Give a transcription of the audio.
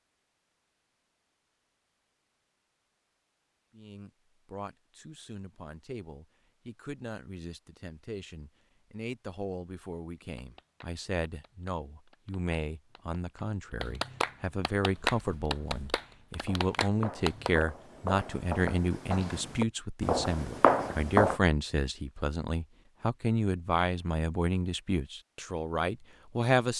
Being brought too soon upon table, he could not resist the temptation, and ate the whole before we came. I said, "No, you may, on the contrary, have a very comfortable one, if you will only take care not to enter into any disputes with the assembly." "My dear friend," says he pleasantly, "how can you advise my avoiding disputes? Natural right will have us